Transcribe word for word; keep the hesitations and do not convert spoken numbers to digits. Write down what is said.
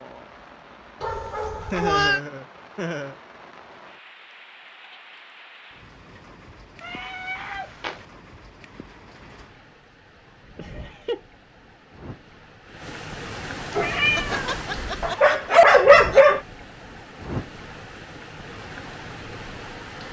(no speech)